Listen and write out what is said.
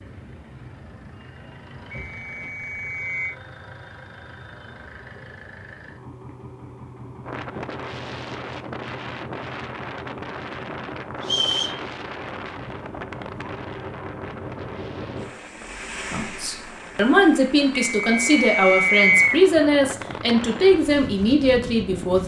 Mazepin is to consider our friends prisoners and to take them immediately before the